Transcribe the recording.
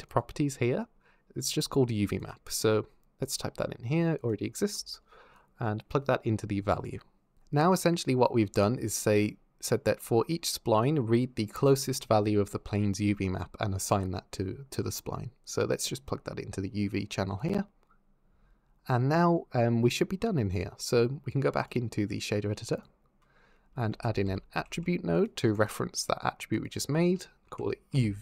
character properties here. It's just called UV map. So let's type that in here, it already exists, and plug that into the value. Now essentially what we've done is said that for each spline, read the closest value of the plane's UV map and assign that to the spline. So let's just plug that into the UV channel here. And now we should be done in here. So we can go back into the shader editor and add in an attribute node to reference that attribute we just made, call it UV.